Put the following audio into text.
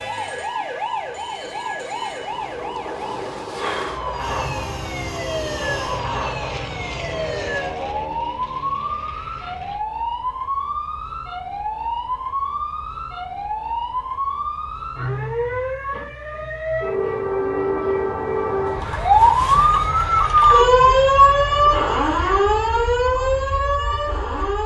(no speech)